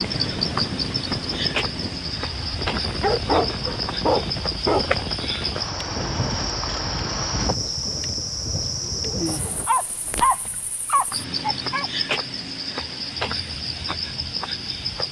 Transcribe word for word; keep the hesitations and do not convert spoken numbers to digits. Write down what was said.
(no speech)